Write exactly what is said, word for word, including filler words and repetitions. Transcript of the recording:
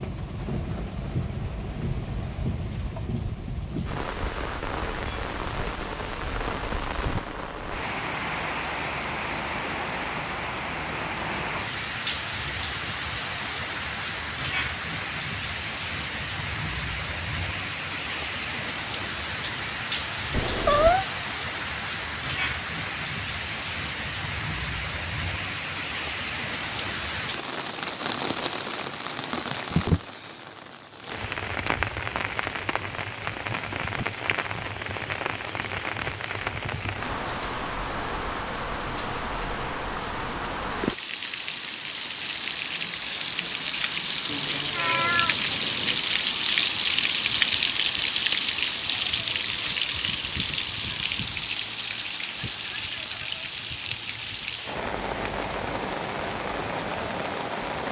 (no speech)